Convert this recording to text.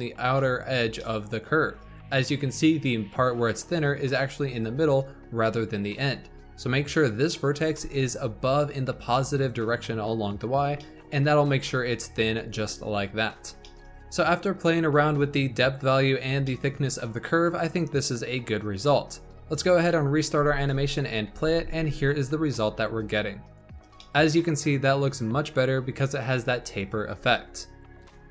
the outer edge of the curve. As you can see, the part where it's thinner is actually in the middle rather than the end. So make sure this vertex is above in the positive direction along the Y, and that'll make sure it's thin just like that. So after playing around with the depth value and the thickness of the curve, I think this is a good result. Let's go ahead and restart our animation and play it, and here is the result that we're getting. As you can see, that looks much better because it has that taper effect.